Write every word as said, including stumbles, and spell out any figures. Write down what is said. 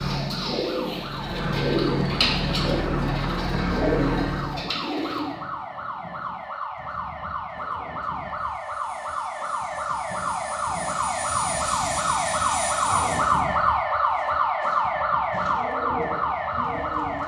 (no speech)